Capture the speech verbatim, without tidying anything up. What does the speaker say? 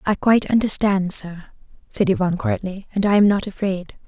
"I quite understand, sir," said Yvonne quietly, "and I am not afraid.